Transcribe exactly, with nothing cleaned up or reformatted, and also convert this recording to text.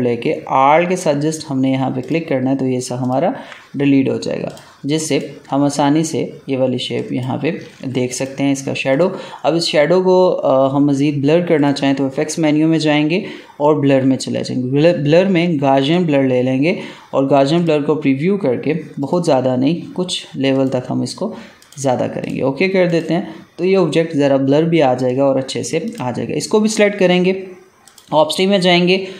लेके आल के साथ जस्ट हमने यहाँ पे क्लिक करना है तो ये सब हमारा डिलीट हो जाएगा, जिससे हम आसानी से ये वाली शेप यहाँ पे देख सकते हैं, इसका शेडो। अब इस शेडो को आ, हम मज़ीद ब्लर करना चाहें तो इफेक्ट्स मेन्यू में जाएंगे और ब्लर में चले जाएंगे। ब्लर में गाजियन ब्लर ले लेंगे और गाजियन ब्लर को प्रीव्यू करके बहुत ज़्यादा नहीं, कुछ लेवल तक हम इसको ज़्यादा करेंगे। ओके कर देते हैं तो ये ऑब्जेक्ट ज़रा ब्लर भी आ जाएगा और अच्छे से आ जाएगा। इसको भी सिलेक्ट करेंगे, ऑप्शन में जाएंगे